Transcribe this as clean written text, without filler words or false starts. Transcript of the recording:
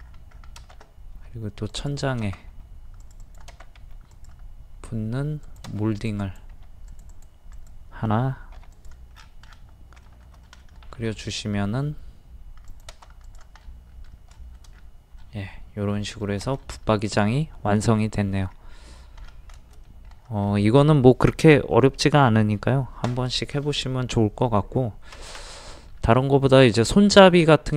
그리고 또 천장에 붙는 몰딩을 하나 그려주시면은 요런 식으로 해서 붙박이장이 완성이 됐네요. 이거는 뭐 그렇게 어렵지가 않으니까요. 한 번씩 해보시면 좋을 것 같고, 다른 거보다 이제 손잡이 같은